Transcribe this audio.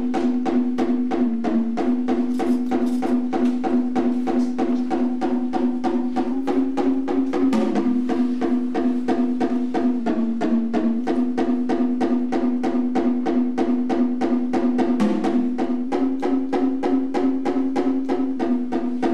(no speech)